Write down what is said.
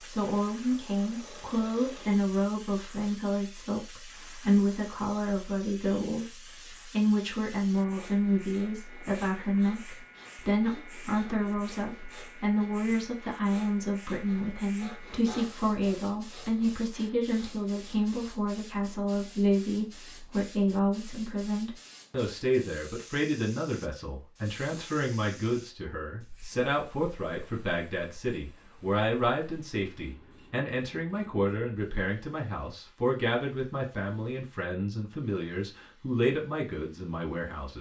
So Orlin came, clothed in a robe of flame-coloured silk, and with a collar of ruddy gold, in which were emeralds and rubies, about her neck. Then Arthur rose up, and the warriors of the islands of Britain with him, to seek for Eidoel, and he proceeded until they came before the castle of Levi, where Eidoel was imprisoned. No, stay there, but freighted another vessel, and transferring my goods to her, set out forthright for Bagdad city, where I arrived in safety, and entering my quarter and repairing to my house, foregathered with my family and friends and familiars, who laid up my goods in my warehouses.